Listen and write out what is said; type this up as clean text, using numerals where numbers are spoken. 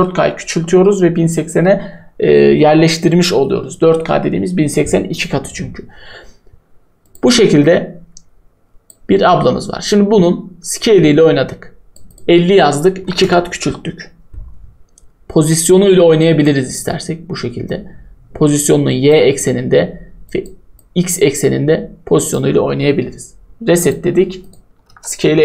4K'yı küçültüyoruz ve 1080'e yerleştirmiş oluyoruz. 4K dediğimiz 1080 2 katı çünkü. Bu şekilde bir ablamız var. Şimdi bunun scale ile oynadık. 50 yazdık, 2 kat küçülttük. Pozisyonuyla oynayabiliriz istersek bu şekilde. Pozisyonunu Y ekseninde ve X ekseninde pozisyonuyla oynayabiliriz. Reset dedik. Scale